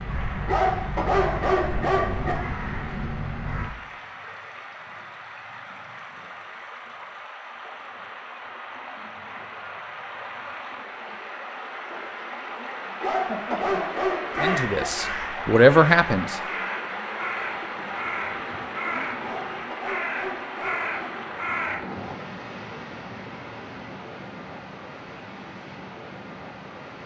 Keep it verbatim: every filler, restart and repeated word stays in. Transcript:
Into this. Whatever happens.